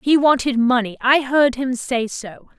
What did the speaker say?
He wanted money. I heard him say so.